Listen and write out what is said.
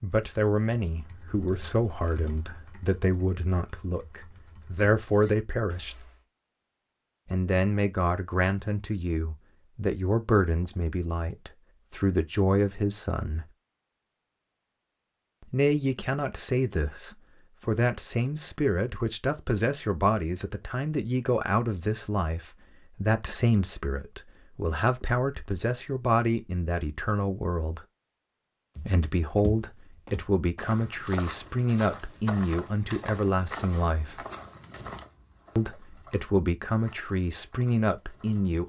But there were many who were so hardened that they would not look; therefore they perished. And then may God grant unto you that your burdens may be light, through the joy of his Son. Nay, ye cannot say this, for that same Spirit which doth possess your bodies at the time that ye go out of this life, that same Spirit will have power to possess your body in that eternal world. And behold, it will become a tree springing up in you unto everlasting life. It will become a tree springing up in you